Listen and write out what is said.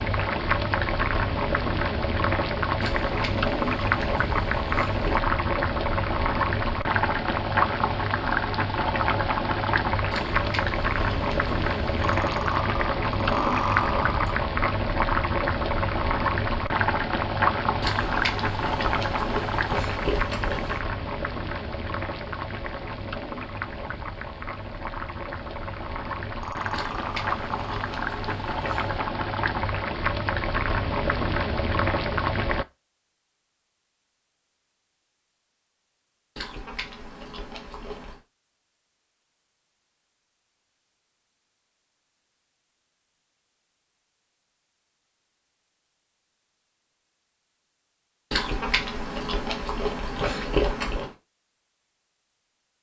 (no speech)